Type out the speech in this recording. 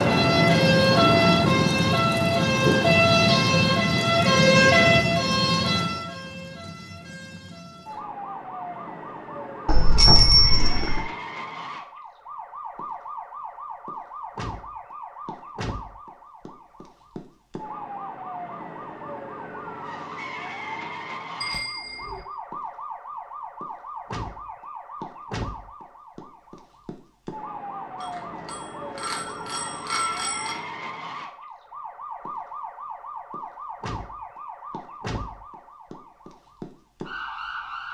(no speech)